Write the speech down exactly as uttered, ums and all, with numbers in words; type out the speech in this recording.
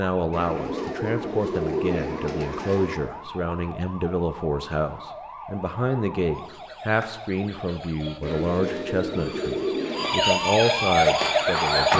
now allow us to transport them again to the enclosure surrounding M. de Villefort's house, and behind the gate, half screened from view by the large chestnut tree, which on all sides spread their